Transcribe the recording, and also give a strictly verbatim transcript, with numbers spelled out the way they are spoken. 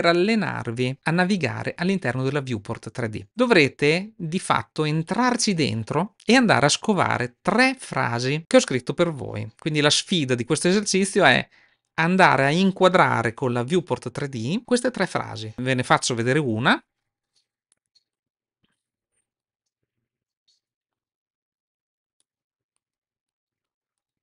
per allenarvi a navigare all'interno della viewport tre D. Dovrete di fatto entrarci dentro e andare a scovare tre frasi che ho scritto per voi. Quindi la sfida di questo esercizio è andare a inquadrare con la viewport tre D queste tre frasi. Ve ne faccio vedere una.